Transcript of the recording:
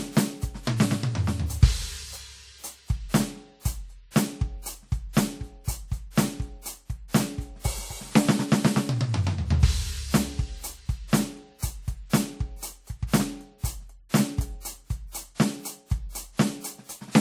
(no speech)